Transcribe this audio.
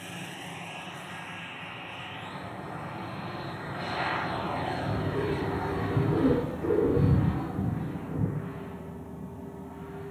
(no speech)